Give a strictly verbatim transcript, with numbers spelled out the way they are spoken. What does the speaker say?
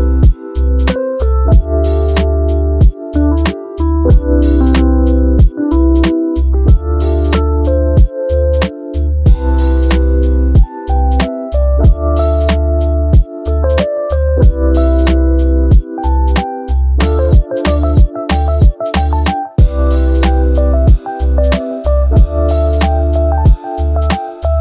(no speech)